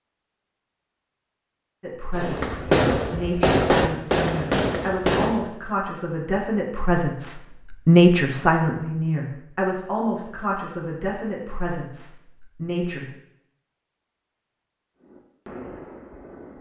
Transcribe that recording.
Presence, nature and silence. I was almost conscious of a definite presence, nature silently near. I was almost conscious of a definite presence, nature